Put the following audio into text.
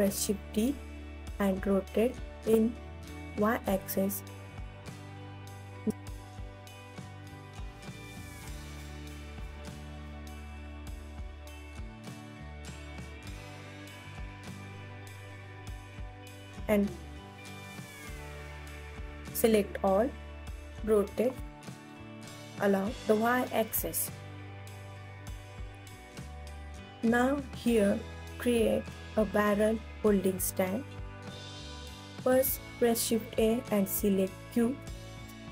Press Shift D and rotate in Y-axis. And select all, rotate along the Y-axis. Now here create a barrel holding stand. First press Shift A and select Q.